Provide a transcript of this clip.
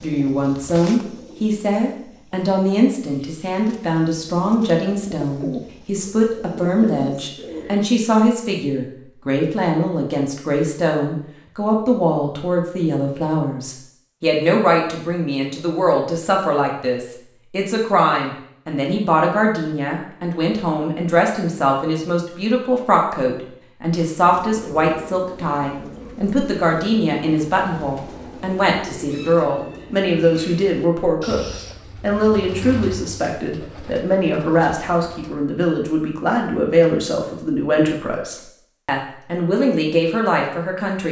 "Do you want some?" he said, and on the instant his hand found a strong jutting stone, his foot a firm ledge, and she saw his figure, grey flannel against grey stone, go up the wall towards the yellow flowers. "He had no right to bring me into the world to suffer like this. It's a crime." And then he bought a gardenia, and went home and dressed himself in his most beautiful frock coat and his softest white silk tie, and put the gardenia in his buttonhole, and went to see the girl. Many of those who did were poor cooks, and Lilian shrewdly suspected that many a harassed housekeeper in the village would be glad to avail herself of the new enterprise, and willingly gave her life for her country.